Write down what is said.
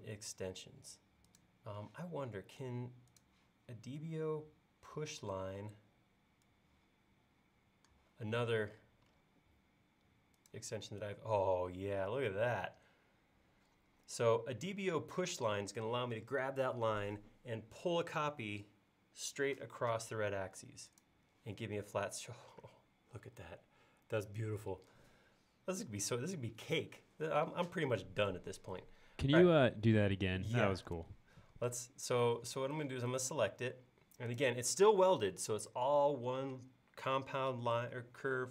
extensions. I wonder, can a DBO push line, another extension that oh yeah, look at that. So a DBO push line is going to allow me to grab that line and pull a copy straight across the red axes and give me a flat. Oh, look at that. That's beautiful. This is gonna be cake. I'm pretty much done at this point. Can you do that again? Yeah. That was cool. So what I'm gonna do is I'm gonna select it, and again, it's still welded, so it's all one compound line or curve